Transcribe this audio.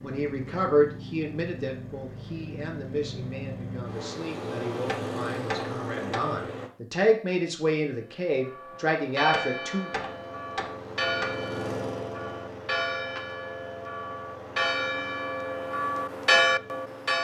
When he recovered, he admitted that both he and the missing man had gone to sleep and that he woke to find his comrade gone. The tank made its way into the cave, dragging after it two...